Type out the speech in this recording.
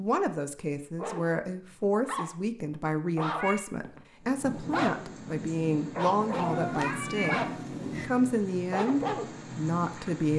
One of those cases where a force is weakened by reinforcement, as a plant by being long held up by a stake, comes in the end not to be